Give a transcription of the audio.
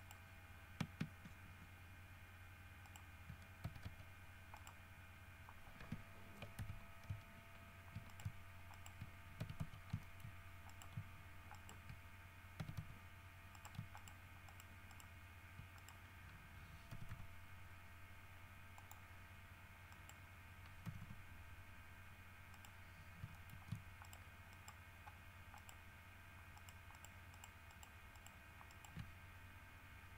(no speech)